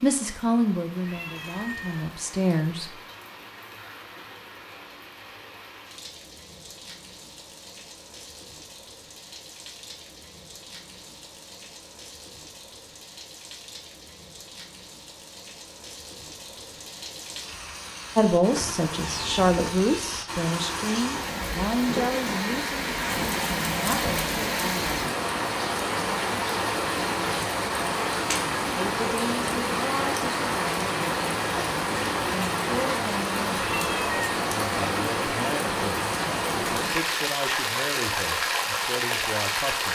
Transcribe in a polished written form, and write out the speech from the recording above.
Mrs. Collingwood remained a long time upstairs. Edibles such as Charlotte Russe, Spanish cream, lime jelly, and muesli, and apples. That I should marry her according to our custom.